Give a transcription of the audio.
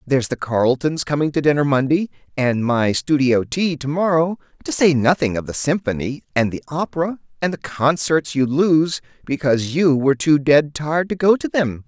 There's the Carltons coming to dinner Monday, and my studio tea tomorrow, to say nothing of the symphony and the opera and the concerts you lose because you were too dead tired to go to them.